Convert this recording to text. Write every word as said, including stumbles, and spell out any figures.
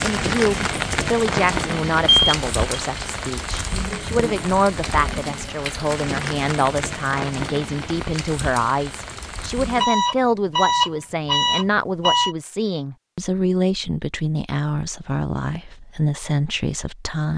In the cube, Billy Jackson would not have stumbled over such a speech. She would have ignored the fact that Esther was holding her hand all this time and gazing deep into her eyes. She would have been filled with what she was saying and not with what she was seeing. There's a relation between the hours of our life and the centuries of time.